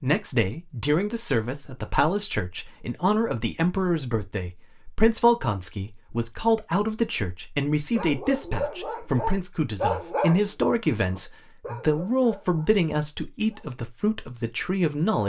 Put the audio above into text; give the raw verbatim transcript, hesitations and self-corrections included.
Next day, during the service at the palace church in honor of the Emperor's birthday, Prince Volkonsky was called out of the church and received a dispatch from Prince Kutuzov. In historic events, the rule forbidding us to eat of the fruit of the tree of knowledge